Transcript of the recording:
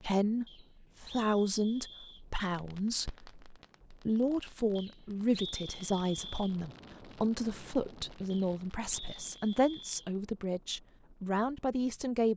£10,000? Lord Fawn riveted his eyes upon them, on to the foot of the northern precipice, and thence over the bridge, round by the eastern gable